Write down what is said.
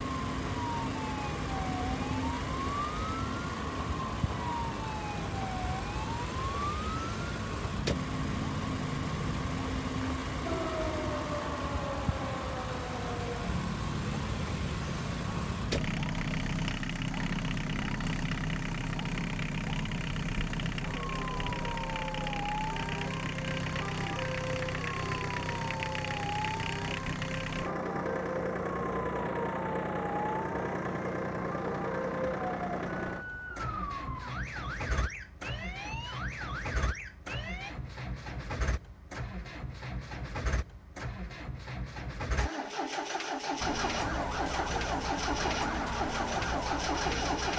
(no speech)